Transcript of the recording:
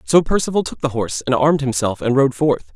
So Percival took the horse and armed himself and rode forth.